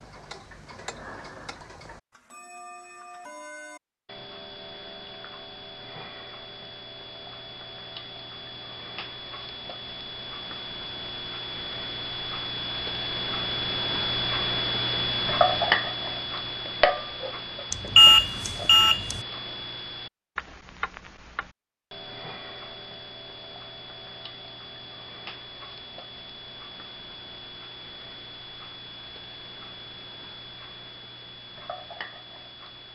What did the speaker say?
(no speech)